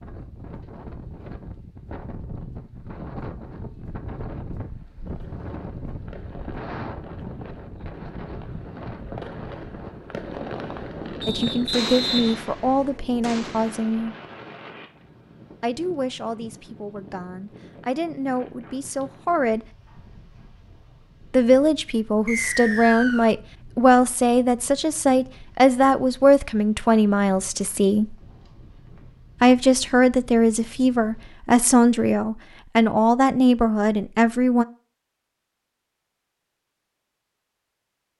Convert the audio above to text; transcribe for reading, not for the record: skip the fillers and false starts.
That you can forgive me for all the pain I'm causing you. I do wish all these people were gone. I didn't know it would be so horrid. The village people who stood round might well say that such a sight as that was worth coming 20 miles to see. I have just heard that there is a fever at Sondrio, and all that neighborhood and everyone